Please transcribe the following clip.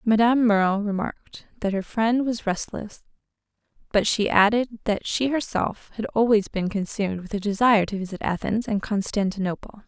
Madame Merle remarked that her friend was restless, but she added that she herself had always been consumed with a desire to visit Athens and Constantinople.